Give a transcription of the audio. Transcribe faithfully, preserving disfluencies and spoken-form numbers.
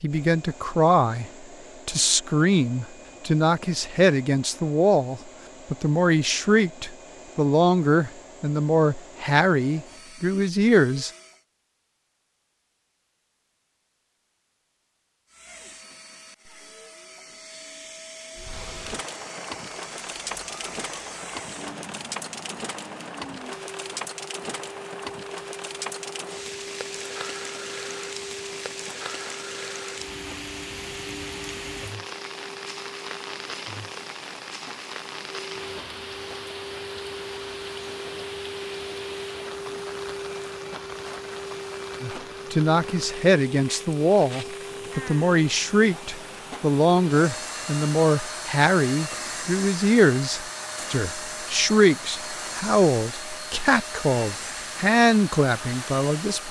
He began to cry, to scream, to knock his head against the wall. But the more he shrieked, the longer and the more hairy grew his ears. To knock his head against the wall. But the more he shrieked, the longer and the more hairy grew his ears. Shrieks, howls, catcalls, hand clapping followed this